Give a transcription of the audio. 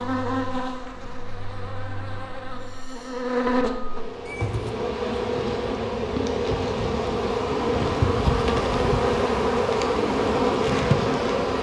(no speech)